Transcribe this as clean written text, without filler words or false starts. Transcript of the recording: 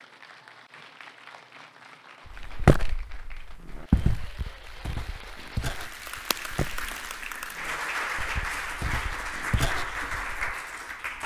(no speech)